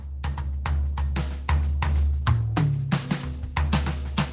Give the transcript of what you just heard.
(no speech)